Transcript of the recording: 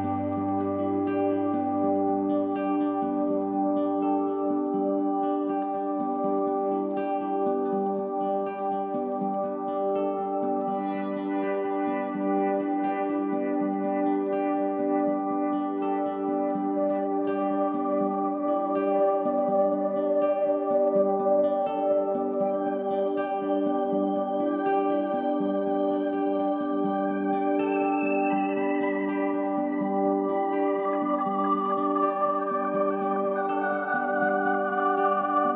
(no speech)